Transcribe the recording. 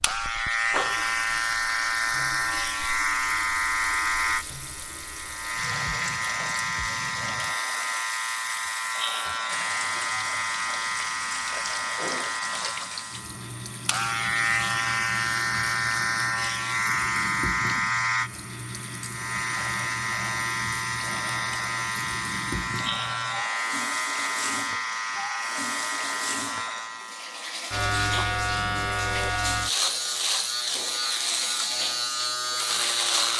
(no speech)